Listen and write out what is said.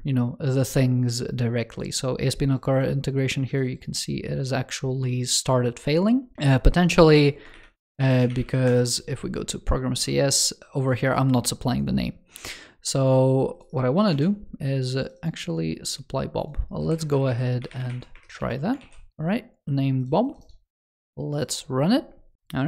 the things directly. So ASP.NET Core integration here, you can see it has actually started failing, potentially because if we go to Program CS over here, I'm not supplying the name. So what I want to do is actually supply Bob. Well, let's go ahead and try that. All right, named Bob. Let's run it. All